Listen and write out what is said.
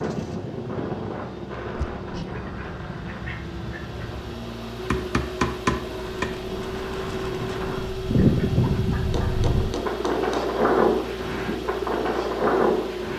(no speech)